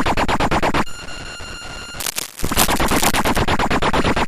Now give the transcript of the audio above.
(no speech)